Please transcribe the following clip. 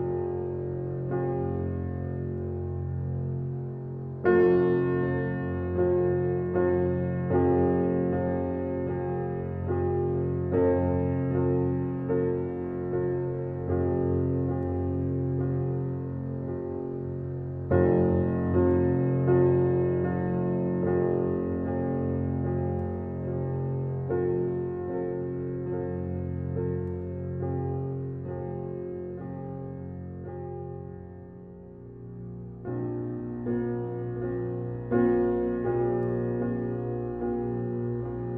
(no speech)